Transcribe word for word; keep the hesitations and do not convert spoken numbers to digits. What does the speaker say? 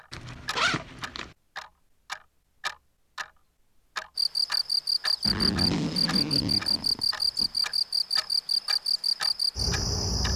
(no speech)